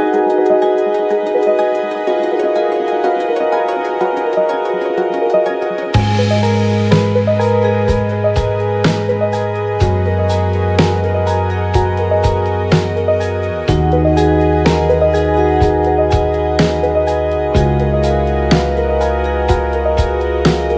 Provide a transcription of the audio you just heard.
(no speech)